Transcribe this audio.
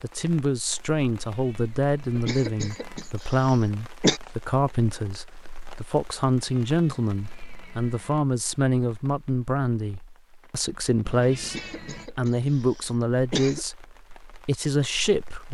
The timbers strain to hold the dead and the living, the ploughmen, the carpenters, the fox-hunting gentlemen, and the farmers smelling of mutton brandy. Classics in place, and the hymn books on the ledges. It is a ship